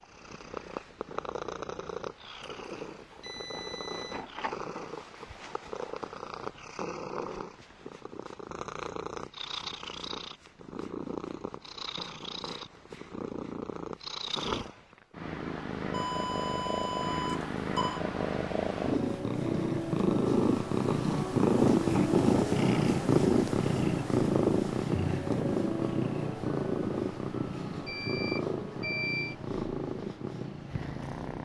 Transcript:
(no speech)